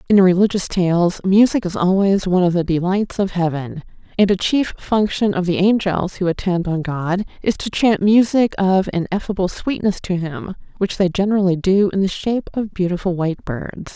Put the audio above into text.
In religious tales, music is always one of the delights of heaven, and a chief function of the angels who attend on God is to chant music of ineffable sweetness to him, which they generally do in the shape of beautiful white birds.